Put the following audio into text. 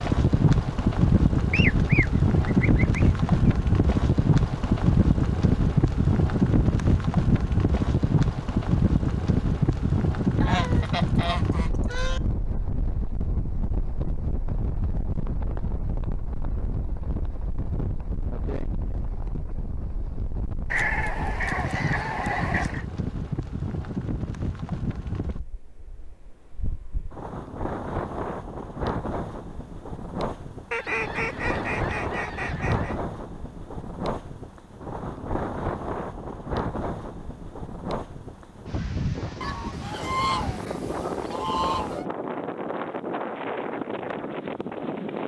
(no speech)